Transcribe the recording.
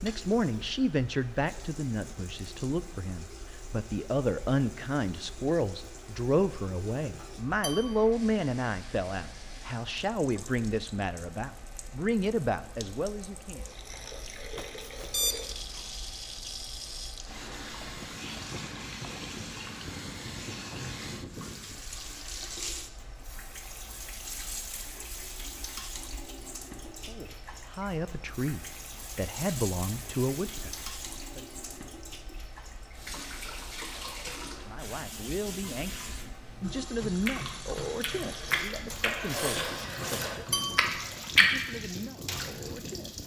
Next morning she ventured back to the nut bushes to look for him, but the other unkind squirrels drove her away. My little old man and I fell out. How shall we bring this matter about? Bring it about as well as you can. High up a tree that had belonged to a woodpecker. My wife will be anxious. Just another nut or two. We got the question for you. Just another nut or two.